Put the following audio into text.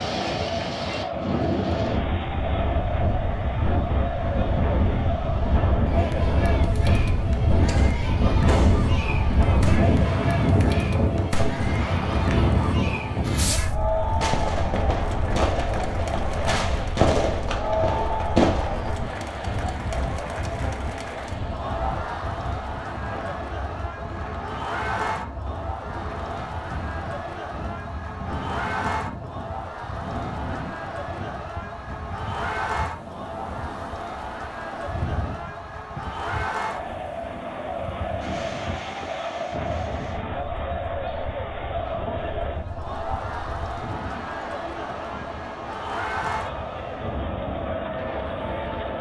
(no speech)